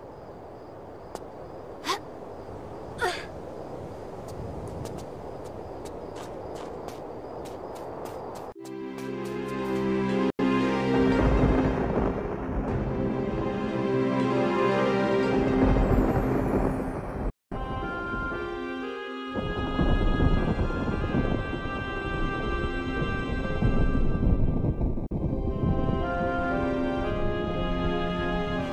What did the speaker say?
(no speech)